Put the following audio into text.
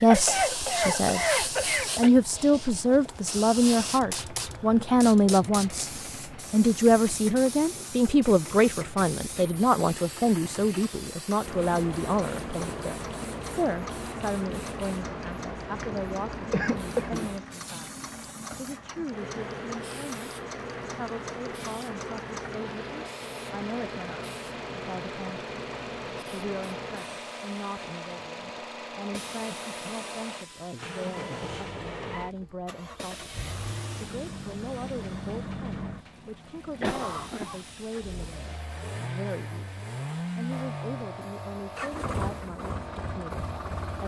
Yes, she said. And you have still preserved this love in your heart. One can only love once. And did you ever see her again? Being people of great refinement, they did not want to offend you so deeply as not to allow you the honor of getting there. Sir, suddenly exclaimed the princess after their walk was 10 minutes inside. Is it true that you have been so much? Traveled so far and suffered so deeply? I know it cannot, replied the count. For we are impressed, and not in the regular. And in France, we cannot friendship as there with the suffering, adding bread and salt. The grapes were no other than gold coins, which tinkled merrily as they swayed in the wind. Very weak. And he was able to eat only 35 muttons of meat.